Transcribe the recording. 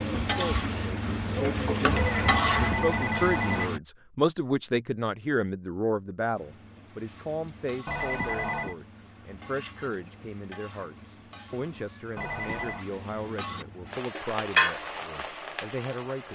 "Thank you, soldier," the soldier looked up at him, and spoke encouraging words, most of which they could not hear amid the roar of the battle. But his calm face told their import, and fresh courage came into their hearts. Winchester and the commander of the Ohio regiment were full of pride in their exploit, as they had a right to